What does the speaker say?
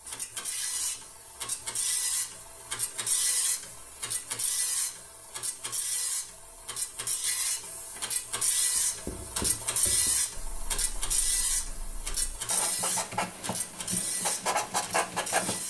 (no speech)